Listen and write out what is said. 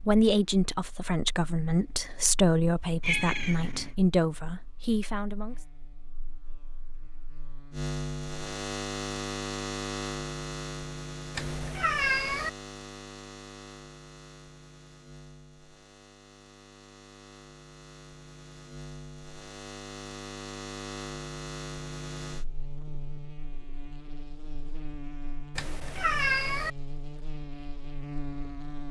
When the agent of the French government stole your papers that night in Dover, he found amongst...